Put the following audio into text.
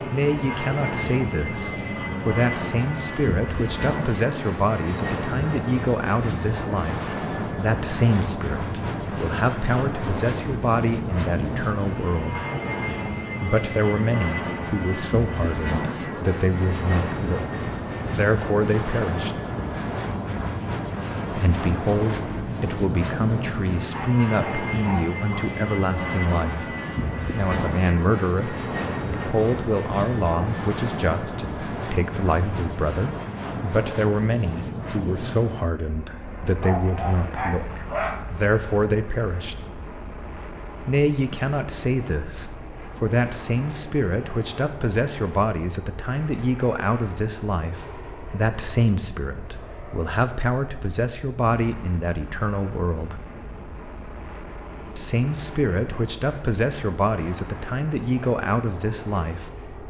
Nay, ye cannot say this, for that same Spirit which doth possess your bodies at the time that ye go out of this life, that same Spirit will have power to possess your body in that eternal world. But there were many who were so hardened that they would not look. Therefore they perished. And behold, it will become a tree springing up in you unto everlasting life. Now if a man murdereth, behold, will our law, which is just, take the life of his brother? But there were many who were so hardened that they would not look. Therefore they perished. Nay, ye cannot say this, for that same Spirit which doth possess your bodies at the time that ye go out of this life, that same Spirit will have power to possess your body in that eternal world. Same Spirit which doth possess your bodies at the time that ye go out of this life,